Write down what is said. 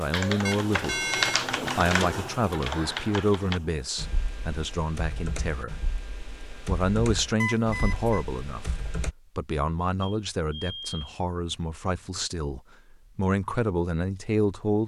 I only know a little. I am like a traveler who has peered over an abyss and has drawn back in terror. What I know is strange enough and horrible enough, but beyond my knowledge there are depths and horrors more frightful still, more incredible than any tale told